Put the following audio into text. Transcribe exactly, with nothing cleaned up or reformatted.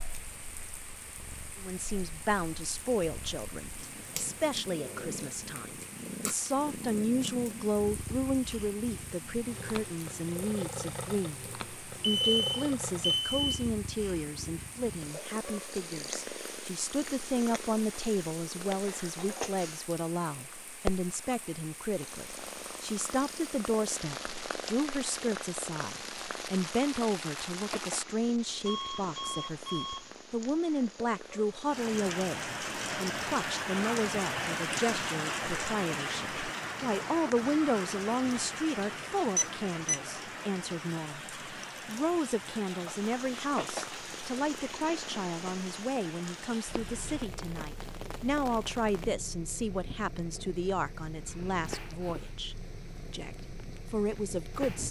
One seems bound to spoil children, especially at Christmas time. The soft, unusual glow threw into relief the pretty curtains and leaves of green, and gave glimpses of cozy interiors and flitting, happy figures. He stood the thing up on the table as well as his weak legs would allow, and inspected him critically. She stopped at the doorstep, drew her skirts aside, and bent over to look at the strange-shaped box at her feet. The woman in black drew haughtily away, and clutched the Noah's Ark with a gesture of proprietorship. "Why, all the windows along the street are full of candles," answered Nora. "Rows of candles in every house, to light the Christ child on his way when he comes through the city tonight. Now I'll try this and see what happens to the Ark on its last voyage," Jack, for it was of good